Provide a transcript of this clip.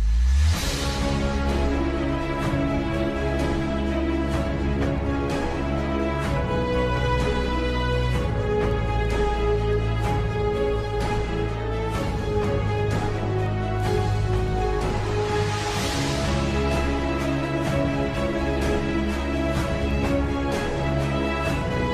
(no speech)